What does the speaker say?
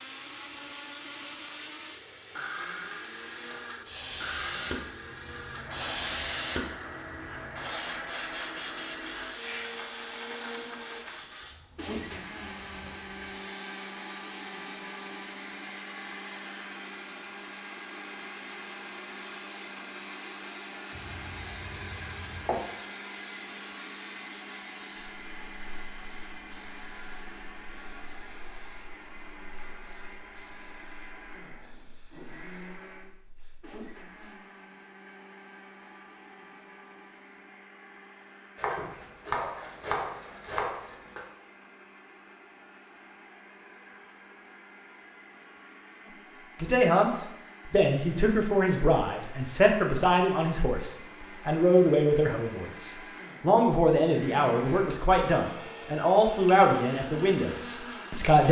Good day, Hans." Then he took her for his bride, and set her beside him on his horse, and rode away with her homewards. Long before the end of the hour the work was quite done, and all flew out again at the windows. Scott